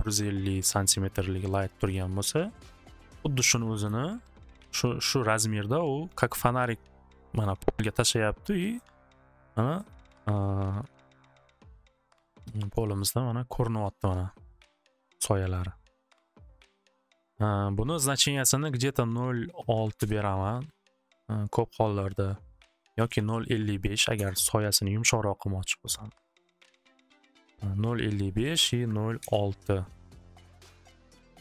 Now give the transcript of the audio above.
150 santimetrlik light turgan bo'lsa, xuddi shuni o'zini shu razmerda u как фонарик mana polga tashlayapti и mana polimizda mana ko'rinyapti mana soyalari. Buni значениясini где-то 0.6 beraman ko'p hollarda yoki 0.55 agar soyasini yumshoqroq qilmoqchi bo'lsam. 0.55 и 0.6